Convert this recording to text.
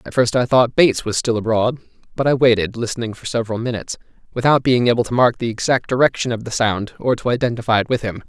At first I thought Bates was still abroad, but I waited, listening for several minutes, without being able to mark the exact direction of the sound or to identify it with him.